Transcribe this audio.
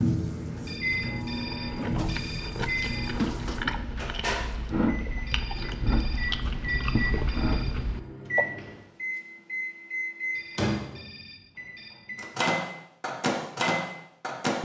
(no speech)